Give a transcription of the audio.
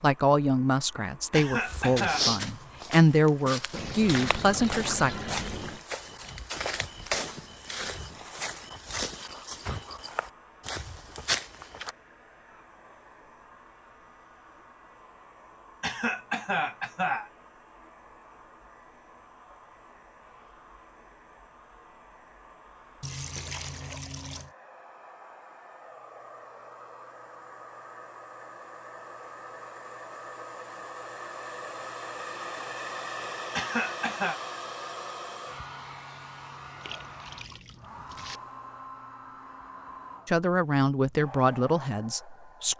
Like all young muskrats, they were full of fun, and there were few pleasanter sights. Other around with their broad little heads,